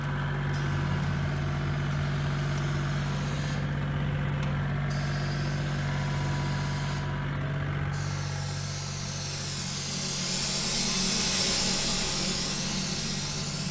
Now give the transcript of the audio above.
(no speech)